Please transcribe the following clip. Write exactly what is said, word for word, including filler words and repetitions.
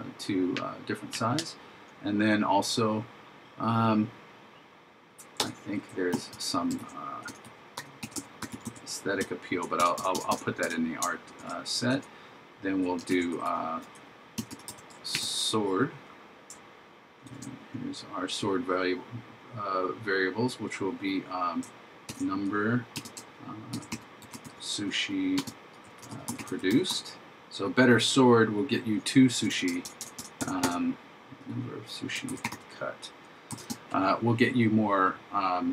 to uh, different size. And then also, um, I think there's some uh, aesthetic appeal, but I'll, I'll, I'll put that in the art uh, set. Then we'll do uh, sword. And here's our sword value uh, variables, which will be um, number uh, sushi uh, produced. So a better sword will get you two sushi. Um, number of sushi cut uh, will get you more um,